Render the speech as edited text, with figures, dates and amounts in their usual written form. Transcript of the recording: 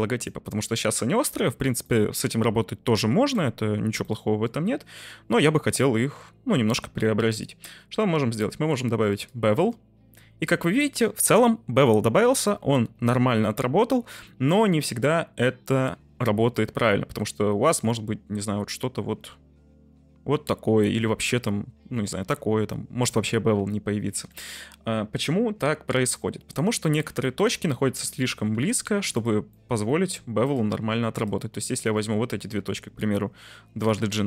логотипа, потому что сейчас они острые, в принципе, с этим работать тоже можно, это ничего плохого в этом нет, но я бы хотел их, ну, немножко преобразить. Что мы можем сделать? Мы можем добавить bevel, и как вы видите, в целом bevel добавился, он нормально отработал, но не всегда это работает правильно, потому что у вас может быть, не знаю, вот что-то вот такое, или вообще там, ну не знаю, такое там, может вообще bevel не появиться. Почему так происходит? Потому что некоторые точки находятся слишком близко, чтобы позволить bevel нормально отработать. То есть если я возьму вот эти две точки, к примеру, 2G